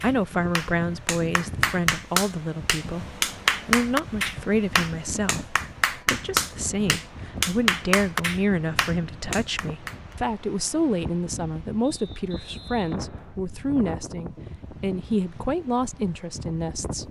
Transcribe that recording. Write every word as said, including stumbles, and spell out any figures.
I know Farmer Brown's boy is the friend of all the little people, and I'm not much afraid of him myself, but just the same, I wouldn't dare go near enough for him to touch me. In fact, it was so late in the summer that most of Peter's friends were through nesting, and he had quite lost interest in nests.